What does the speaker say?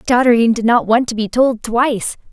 Dotterine did not want to be told twice.